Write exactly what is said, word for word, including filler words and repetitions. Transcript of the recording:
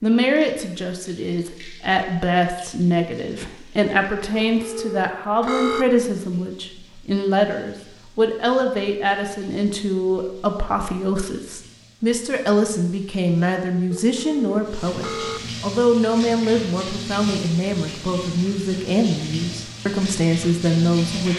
The merit suggested is, at best, negative, and appertains to that hobbling criticism which, in letters, would elevate Addison into apotheosis. Mister Ellison became neither musician nor poet, although no man lived more profoundly enamored both of music and the muse, circumstances than those which